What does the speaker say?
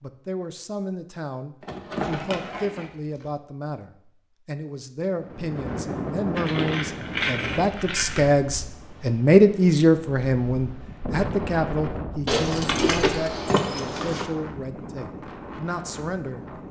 but there were some in the town who thought differently about the matter, and it was their opinions and murmurings that backed up Skaggs and made it easier for him when, at the Capitol, he came into contact with the official red tape. Not surrender,